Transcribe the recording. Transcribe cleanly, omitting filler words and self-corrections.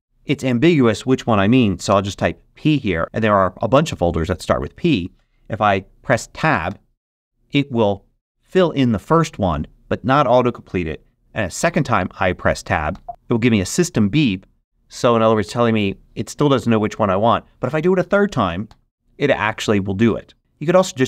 It's ambiguous which one I mean, so I'll just type P here. And there are a bunch of folders that start with P. If I press Tab, it will fill in the first one but not autocomplete it. And a second time I press Tab, it will give me a system beep. So in other words telling me it still doesn't know which one I want. But if I do it a third time, it actually will do it. You could also just